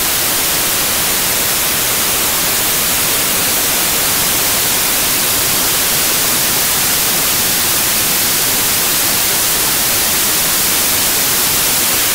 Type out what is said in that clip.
(no speech)